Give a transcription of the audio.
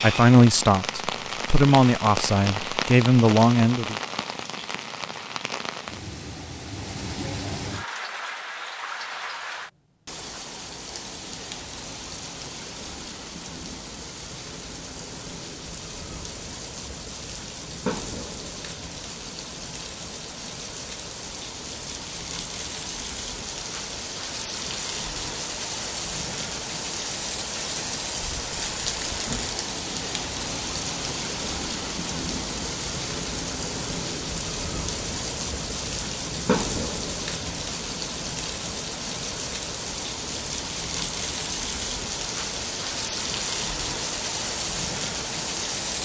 I finally stopped, put him on the offside, gave him the long end of the...